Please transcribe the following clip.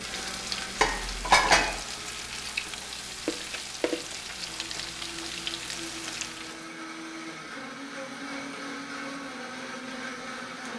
(no speech)